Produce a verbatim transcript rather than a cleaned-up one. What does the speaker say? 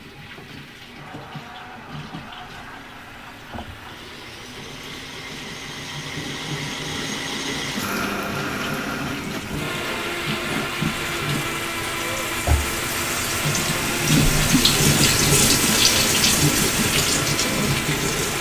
(no speech)